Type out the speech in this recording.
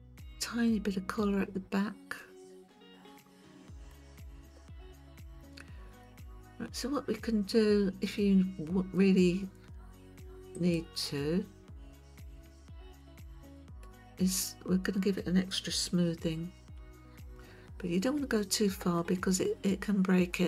Tiny bit of colour at the back. Right, so what we can do, if you really need to, is we're going to give it an extra smoothing, but you don't want to go too far because it can break it.